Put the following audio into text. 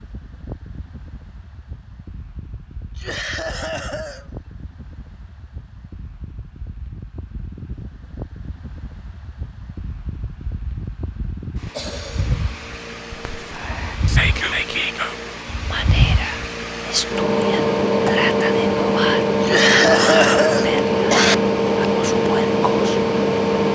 Madeira estudia, trata de innovar, verla a los puercos.